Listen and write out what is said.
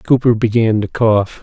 Cooper began to cough.